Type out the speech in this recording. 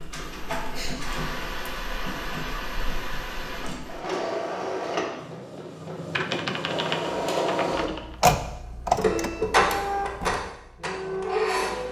(no speech)